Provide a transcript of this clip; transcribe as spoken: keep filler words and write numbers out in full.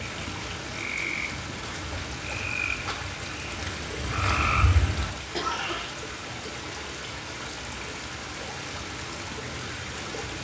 (no speech)